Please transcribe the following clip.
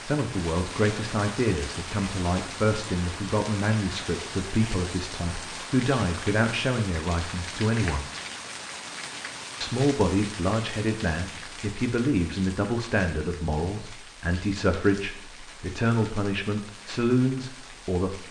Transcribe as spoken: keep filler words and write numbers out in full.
Some of the world's greatest ideas have come to light first in the forgotten manuscripts of people of this time, who died without showing their writings to anyone. Small-bodied, large-headed man, if he believes in the double standard of morals, anti-suffrage, eternal punishment, saloons, or the